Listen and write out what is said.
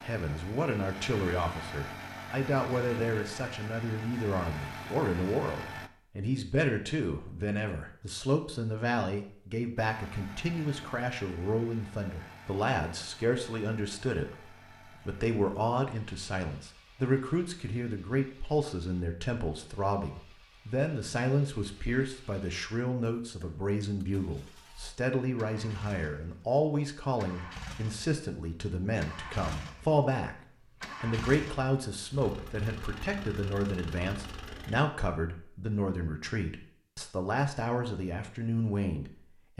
Heavens, what an artillery officer. I doubt whether there is such another in either army, or in the world. And he's better, too, than ever. The slopes in the valley gave back a continuous crash of rolling thunder. The lads scarcely understood it, but they were awed into silence. The recruits could hear the great pulses in their temples throbbing. Then the silence was pierced by the shrill notes of a brazen bugle, steadily rising higher and always calling insistently to the men to come. Fall back! And the great clouds of smoke that had protected the northern advance now covered the northern retreat. The last hours of the afternoon waned,